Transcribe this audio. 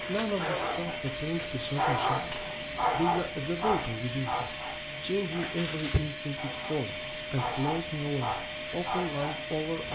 none of the starter claims the championship. The Boca Vedito, changing every instant its form and floating away, often lies over